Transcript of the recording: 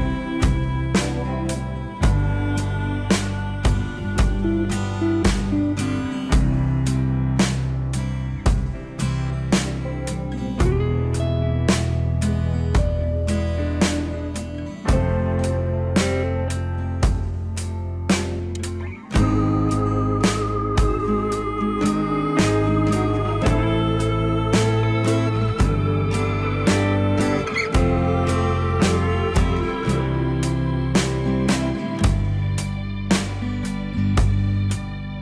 (no speech)